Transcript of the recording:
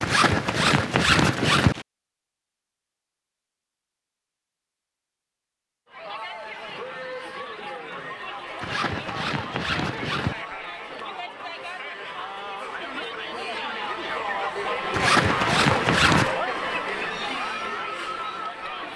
(no speech)